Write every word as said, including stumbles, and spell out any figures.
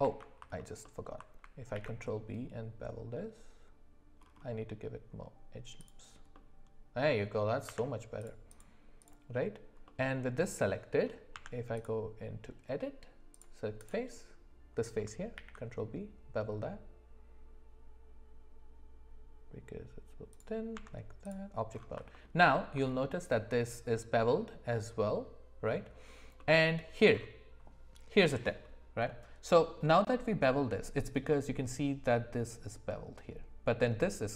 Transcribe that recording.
Oh, I just forgot. If I control B and bevel this, I need to give it more edge loops. There you go, that's so much better, right? And with this selected, if I go into edit, select face, this face here, control B, bevel that, because it's so thin, like that, object bevel. Now you'll notice that this is beveled as well, right? And here, here's a tip, right? So now that we bevel this, it's because you can see that this is beveled here, but then this is